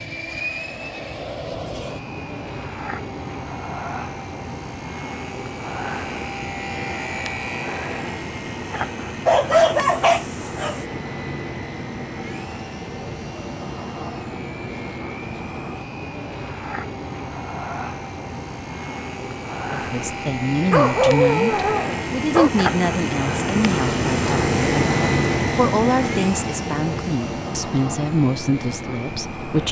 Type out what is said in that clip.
This thing anymore tonight. We didn't need nothing else anyhow, I thought. For all our things is pan clean, expensive most into slips, which